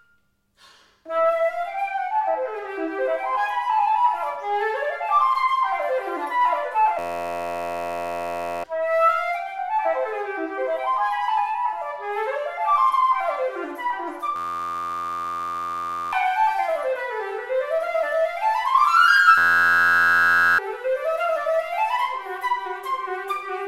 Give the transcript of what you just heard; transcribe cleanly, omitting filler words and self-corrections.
(no speech)